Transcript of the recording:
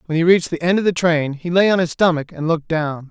When he reached the end of the train, he lay on his stomach and looked down.